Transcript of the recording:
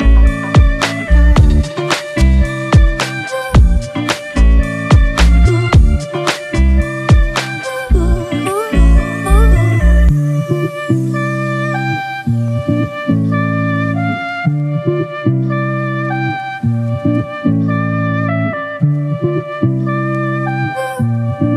(no speech)